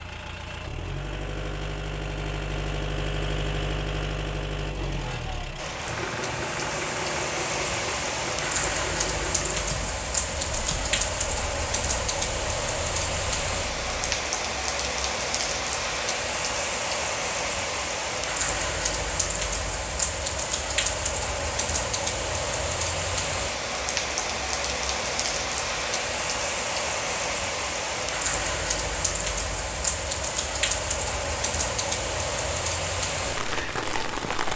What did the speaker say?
(no speech)